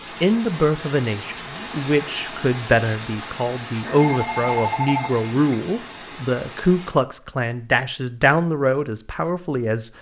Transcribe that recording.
In the birth of a nation, which could better be called the overthrow of Negro rule, the Ku Klux Klan dashes down the road as powerfully as